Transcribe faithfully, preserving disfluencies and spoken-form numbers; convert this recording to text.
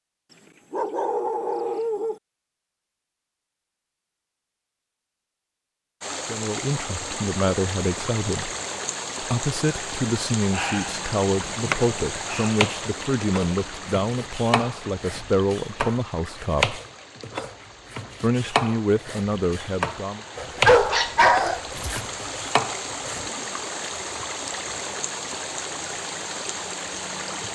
General interest in the matter had excited. Opposite to the singing seats towered the pulpit, from which the clergyman looked down upon us like a sparrow from the housetop. Furnished me with another hebdom.